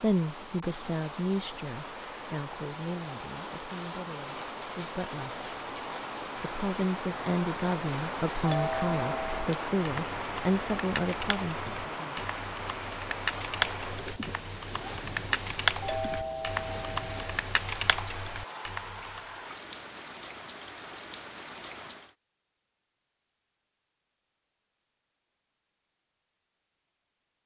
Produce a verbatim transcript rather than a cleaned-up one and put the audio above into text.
Then he bestowed Mustra, now called Nimrodi, upon Bodor, his butler, the province of Andigavia upon Caius, Priscilla, and several other provinces.